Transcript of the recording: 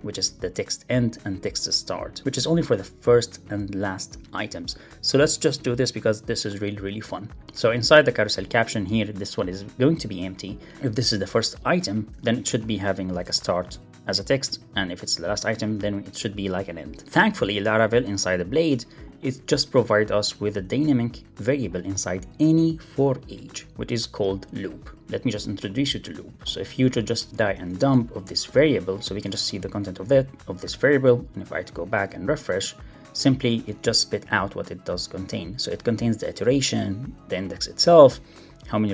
which is the text end and text start, which is only for the first and last items. So let's just do this because this is really fun. So inside the carousel caption here, this one is going to be empty. If this is the first item, then it should be having like a start as a text, and if it's the last item, then it should be like an end. Thankfully, Laravel inside the Blade, it just provides us with a dynamic variable inside any for each, which is called loop. Let me just introduce you to loop. So if you just die and dump of this variable, so we can just see the content of this variable, and if I go back and refresh, simply it just spit out what it does contain. So it contains the iteration, the index itself, how many